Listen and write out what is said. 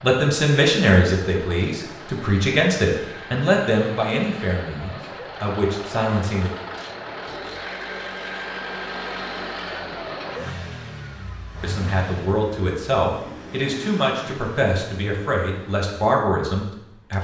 Let them send missionaries, if they please, to preach against it, and let them, by any fair means, of which silencing barbarism hath the world to itself, it is too much to profess to be afraid lest barbarism